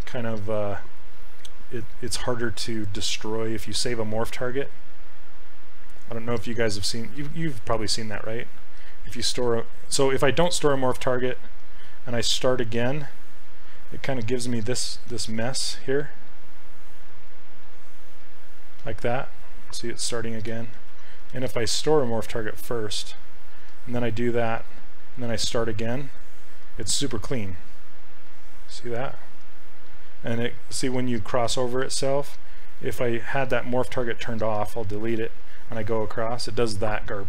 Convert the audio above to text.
kind of it's harder to destroy if you save a morph target. I don't know if you guys have seen, you've probably seen that, right? If you store so if I don't store a morph target and I start again, it kind of gives me this mess here, like that. See, it's starting again. And if I store a morph target first, and then I do that, and then I start again, it's super clean. See that? And see, when you cross over itself, if I had that morph target turned off, I'll delete it, and I go across, it does that garbage.